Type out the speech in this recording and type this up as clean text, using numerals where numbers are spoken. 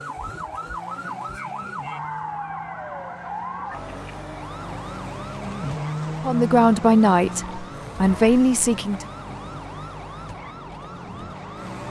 On the ground by night, and vainly seeking to